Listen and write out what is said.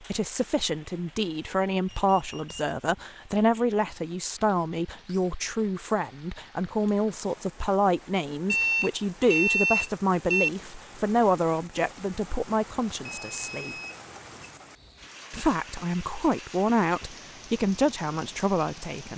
It is sufficient, indeed, for any impartial observer that in every letter you style me your true friend, and call me all sorts of polite names, which you do, to the best of my belief, for no other object than to put my conscience to sleep. In fact, I am quite worn out. You can judge how much trouble I've taken.